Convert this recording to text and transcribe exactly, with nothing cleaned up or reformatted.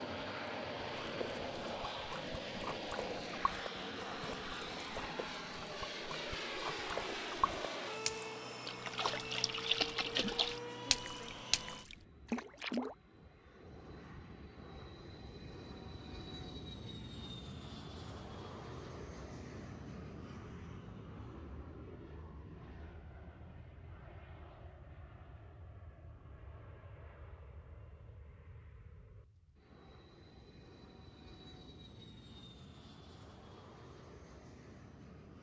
(no speech)